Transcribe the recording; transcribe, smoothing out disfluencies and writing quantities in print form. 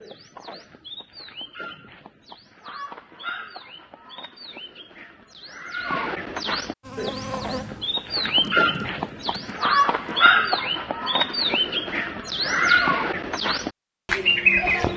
(no speech)